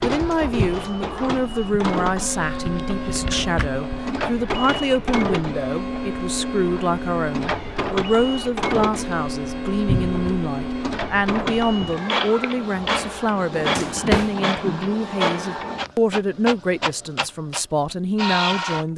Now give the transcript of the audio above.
Within my view, from the corner of the room where I sat in deepest shadow, through the partly open window, it was screwed like our own, were rows of glass houses gleaming in the moonlight, and beyond them, orderly ranks of flower beds extending into a blue haze quartered at no great distance from the spot, and he now joined